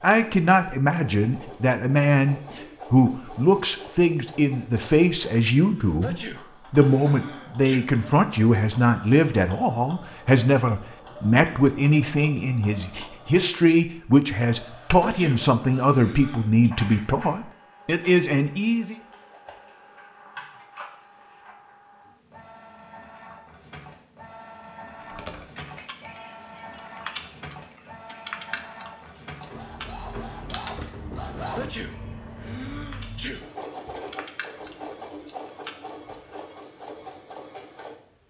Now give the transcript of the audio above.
I cannot imagine that a man who looks things in the face as you do, the moment they confront you, has not lived at all, has never met with anything in his history which has taught him something other people need to be taught. It is an easy...